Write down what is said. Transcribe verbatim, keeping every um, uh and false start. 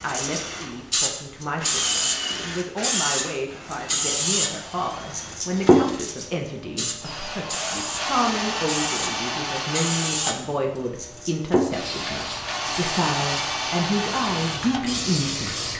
I left Eve talking to my sister, and was on my way to try to get near her father, when the Countess of Enterdean, a perfectly charming old lady who has known me from boyhood, intercepted me. The Sire, and his eyes deepened into